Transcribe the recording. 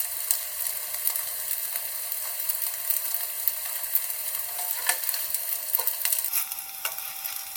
(no speech)